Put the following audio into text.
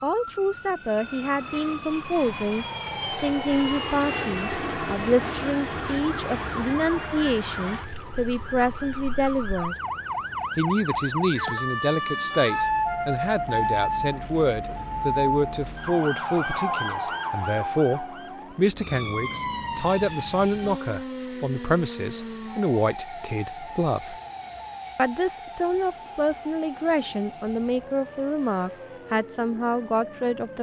All through supper he had been composing stinking repartee, a blistering speech of denunciation to be presently delivered. He knew that his niece was in a delicate state, and had no doubt sent word that they were to forward full particulars, and therefore Mr. Kenwigs tied up the silent knocker on the premises in a white kid glove. But this tone of personal aggression on the maker of the remark had somehow got rid of the